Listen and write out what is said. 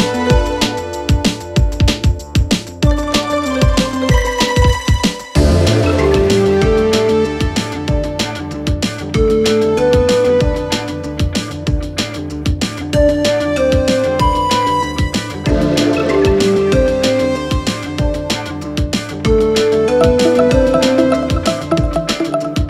(no speech)